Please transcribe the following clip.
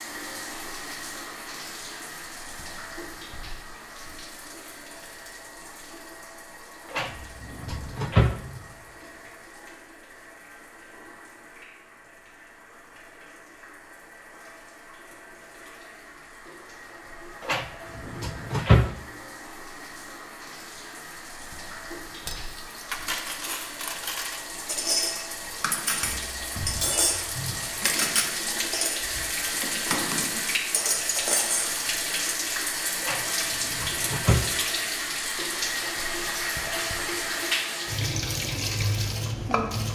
(no speech)